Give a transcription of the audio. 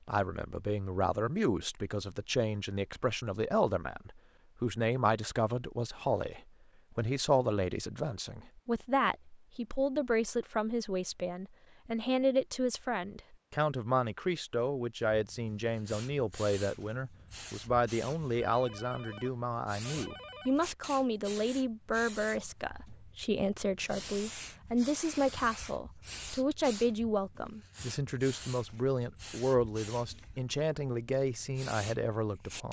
I remember being rather amused because of the change in the expression of the elder man, whose name I discovered was Holly, when he saw the ladies advancing. With that, he pulled the bracelet from his waistband and handed it to his friend. Count of Monte Cristo, which I had seen James O'Neill play that winter, was by the only Alexandre Dumas I knew. You must call me the Lady Berberisca, she answered sharply, and this is my castle, to which I bid you welcome. This introduced the most brilliant, worldly, the most enchantingly gay scene I had ever looked upon.